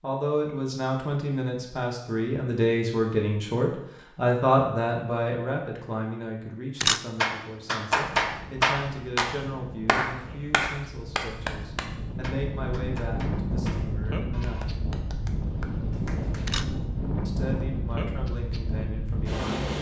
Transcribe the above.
Although it was now 20 minutes past 3 and the days were getting short, I thought that by rapid climbing I could reach the summit before sunset, in time to get a general view and a few tinsel sketches, and make my way back to the steamer in the night. Steadied my trembling companion from behind.